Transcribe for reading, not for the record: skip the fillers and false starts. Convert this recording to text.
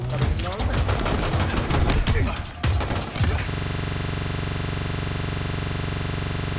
(no speech)